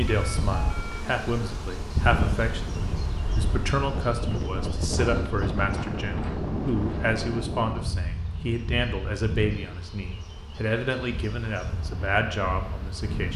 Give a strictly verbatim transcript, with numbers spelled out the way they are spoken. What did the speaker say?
Dale smiled, half whimsically, half affectionately. His paternal custom was to sit up for his master Jim, who, as he was fond of saying, he had dandled as a baby on his knee, had evidently given it up as a bad job on this occasion.